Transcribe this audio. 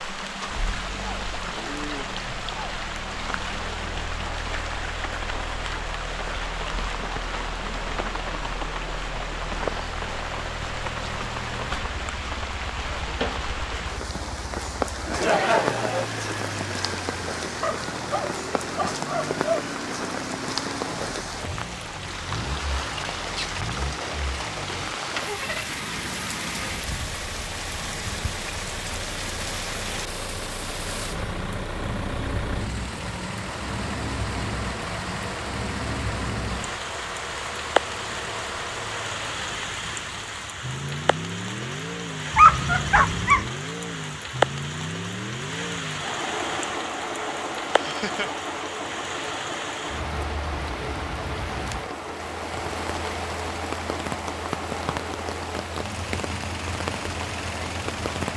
(no speech)